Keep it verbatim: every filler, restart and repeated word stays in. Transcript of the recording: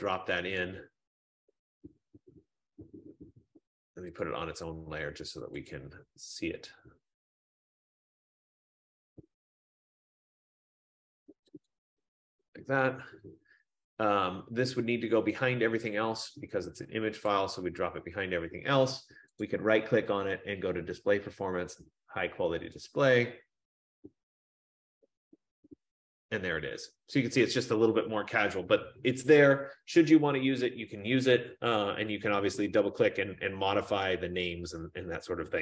drop that in. Let me put it on its own layer just so that we can see it. Like that. Um, this would need to go behind everything else because it's an image file, so we drop it behind everything else. We could right click on it and go to display performance, high quality display. And there it is. So you can see it's just a little bit more casual, but it's there. Should you want to use it, you can use it. Uh, and you can obviously double click and, and modify the names and, and that sort of thing.